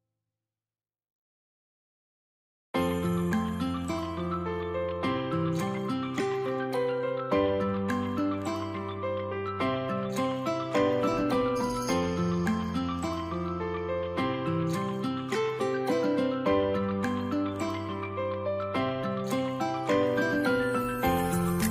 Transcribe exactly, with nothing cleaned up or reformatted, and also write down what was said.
(no speech)